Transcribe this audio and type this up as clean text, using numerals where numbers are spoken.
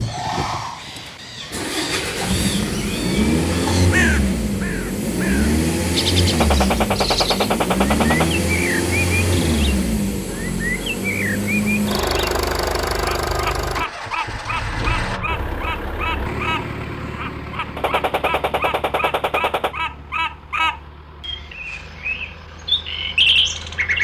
(no speech)